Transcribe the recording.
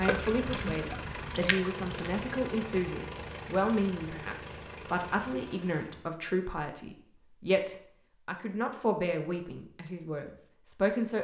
I am fully persuaded that he was some fanatical enthusiast, well-meaning perhaps, but utterly ignorant of true piety. Yet I could not forbear weeping at his words, spoken so